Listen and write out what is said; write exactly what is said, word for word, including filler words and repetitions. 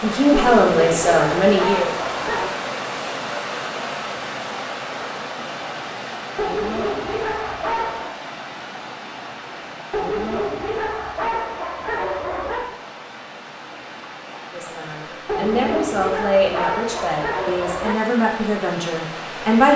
Hugh Hallam was uh, many years. I never saw Clay in that rich bed, is I never met Peter Gunter, and by